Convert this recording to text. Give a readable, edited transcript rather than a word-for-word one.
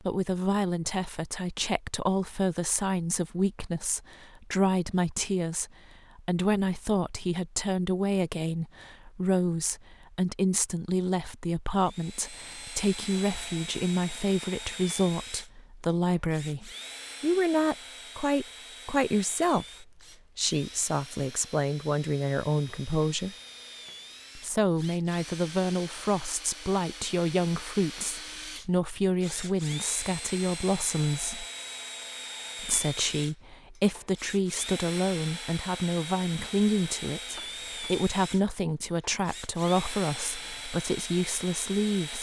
but with a violent effort I checked all further signs of weakness, dried my tears, and when I thought he had turned away again, rose and instantly left the apartment, taking refuge in my favourite resort, the library. "You were not quite yourself," she softly explained, wondering at her own composure. "So may neither the vernal frosts blight your young fruits, nor furious winds scatter your blossoms," said she. "If the tree stood alone and had no vine clinging to it, it would have nothing to attract or offer us but its useless leaves.